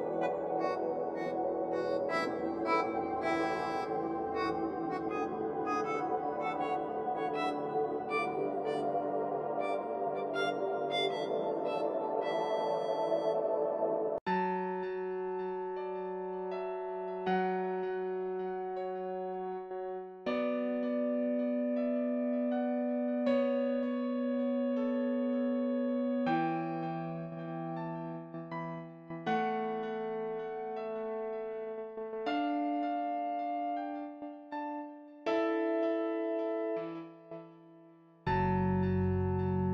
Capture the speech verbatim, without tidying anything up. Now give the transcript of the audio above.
(no speech)